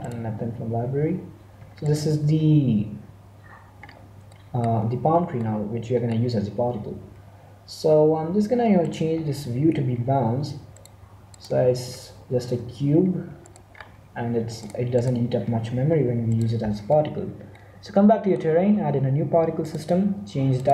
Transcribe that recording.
natin from library. So this is the palm tree now, which we are going to use as a particle. So I'm just going to change this view to be bounce. So it's just a cube, and it doesn't eat up much memory when we use it as a particle. So come back to your terrain, add in a new particle system, change that